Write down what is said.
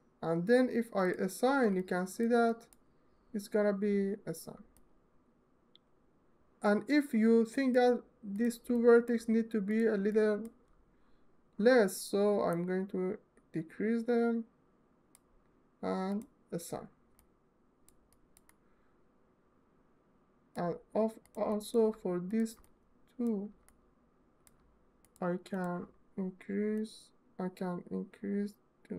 And then if I assign, you can see that it's gonna be assigned. And if you think that these two vertices need to be a little less, so I'm going to decrease them and assign. And also for these two, I can increase to